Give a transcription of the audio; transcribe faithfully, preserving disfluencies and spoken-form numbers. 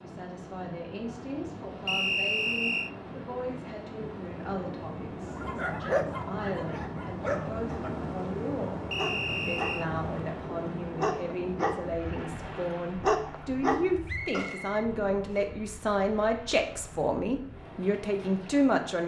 To satisfy their instincts for powder bathing, the boys had to include other topics, such as Ireland and proposing upon war. Miss glowered upon him with heavy, desolating scorn. Do you think I'm going to let you sign my checks for me? You're taking too much on